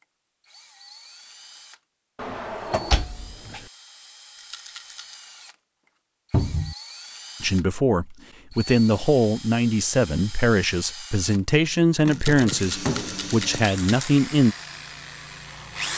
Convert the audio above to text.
Before. Within the whole 97 parishes, presentations and appearances which had nothing in